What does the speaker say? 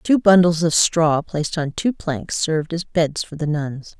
2 bundles of straw placed on 2 planks served as beds for the nuns.